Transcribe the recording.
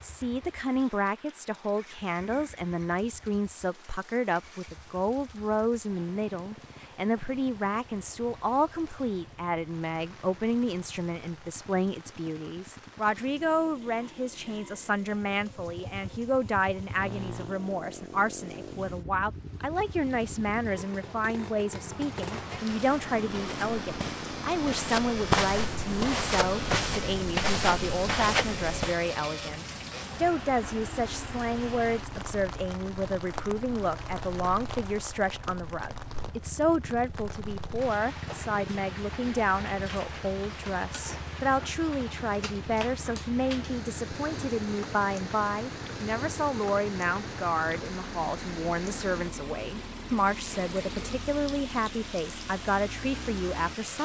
See the cunning brackets to hold candles, and the nice green silk puckered up with a gold rose in the middle, and the pretty rack and stool all complete," added Meg, opening the instrument and displaying its beauties. Rodrigo rent his chains asunder manfully, and Hugo died in agonies of remorse, and Arsenic, with a wild "I like your nice manners and refined ways of speaking, and you don't try to be elegant. I wish someone would write to me so," said Amy, who thought the old-fashioned address very elegant. "Joe does use such slang words," observed Amy, with a reproving look at the long figure stretched on the rug. "It's so dreadful to be poor," sighed Meg, looking down at her old dress. "But I'll truly try to be better, so he mayn't be disappointed in me by and by." He never saw Laurie mount guard in the hall to warn the servants away. March said with a particularly happy face, "I've got a treat for you after supper."